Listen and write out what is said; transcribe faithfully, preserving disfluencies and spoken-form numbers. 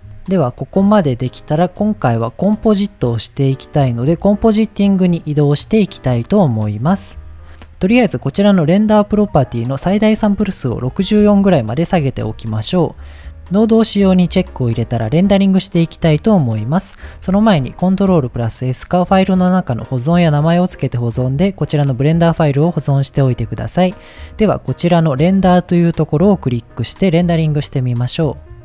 ではここまでできたら今回はコンポジットをしていきたいのでコンポジッティングに移動していきたいと思います。とりあえずこちらのレンダープロパティの最大サンプル数をろくじゅうよんぐらいまで下げておきましょう。ノードを仕様にチェックを入れたらレンダリングしていきたいと思います。その前にコントロールプラス エス かファイルの中の保存や名前を付けて保存でこちらのブレンダーファイルを保存しておいてください。ではこちらのレンダーというところをクリックしてレンダリングしてみましょう。